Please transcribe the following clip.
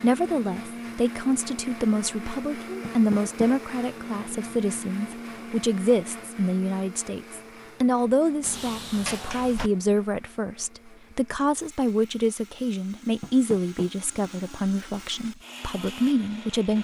Nevertheless, they constitute the most Republican and the most Democratic class of citizens which exists in the United States. And although this fact may surprise the observer at first, the causes by which it is occasioned may easily be discovered upon reflection. Public meeting, which had been